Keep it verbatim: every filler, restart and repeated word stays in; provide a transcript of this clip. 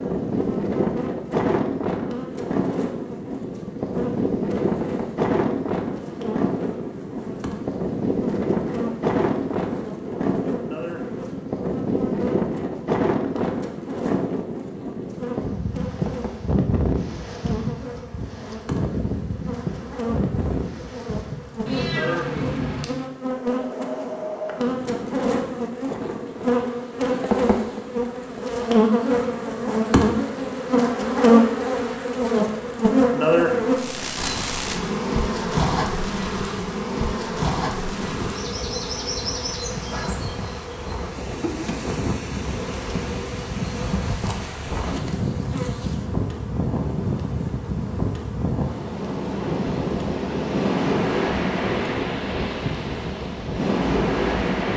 (no speech)